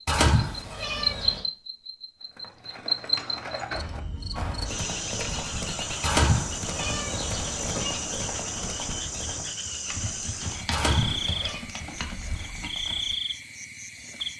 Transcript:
(no speech)